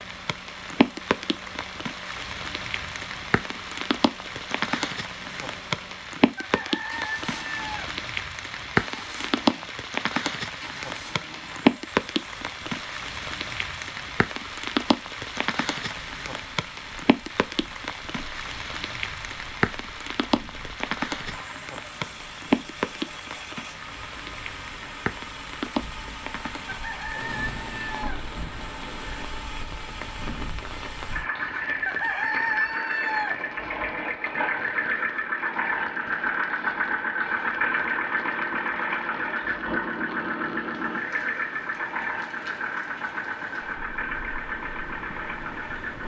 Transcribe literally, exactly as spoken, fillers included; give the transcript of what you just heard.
(no speech)